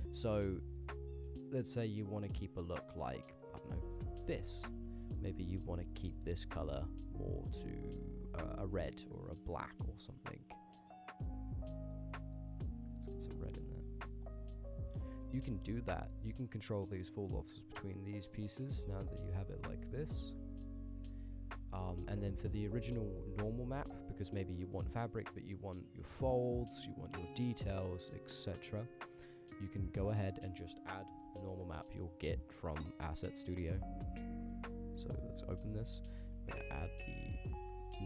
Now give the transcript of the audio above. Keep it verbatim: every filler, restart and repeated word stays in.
So let's say you want to keep a look like, I don't know, this. Maybe you want to keep this color more to uh, a red or a black or something. Let's get some red in there. You can do that. You can control these fall-offs between these pieces now that you have it like this. Um, and then for the original normal map, because maybe you want fabric, but you want your folds, you want your details, et cetera, you can go ahead and just add the normal map you'll get from Asset Studio. So let's open this. I'm going to add the